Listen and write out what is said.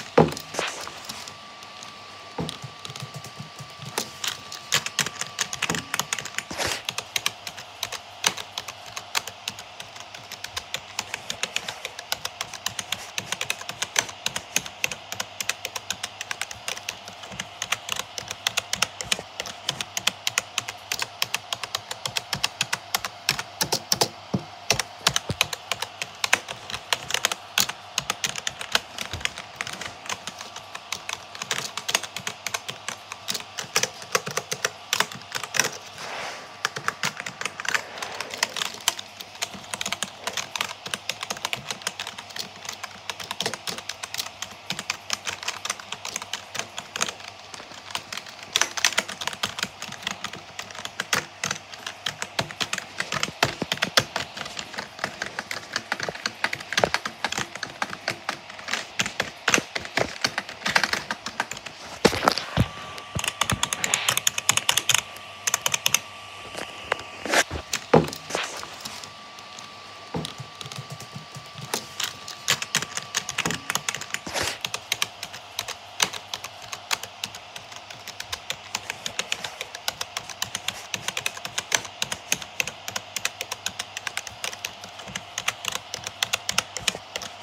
(no speech)